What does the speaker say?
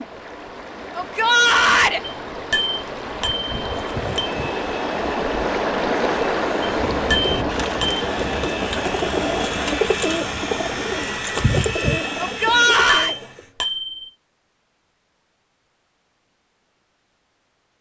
Oh, God! Oh, God!